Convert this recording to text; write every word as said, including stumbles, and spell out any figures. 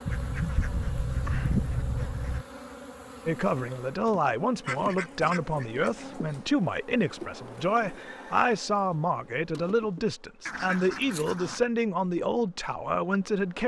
Recovering a little, I once more looked down upon the earth, when to my inexpressible joy, I saw Margate at a little distance, and the eagle descending on the old tower whence it had carried